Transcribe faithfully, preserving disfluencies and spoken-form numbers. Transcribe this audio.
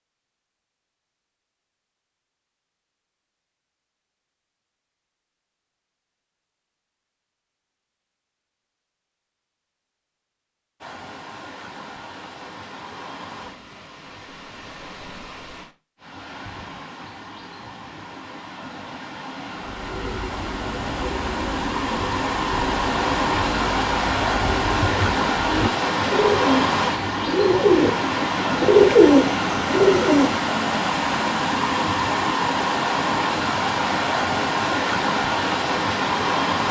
(no speech)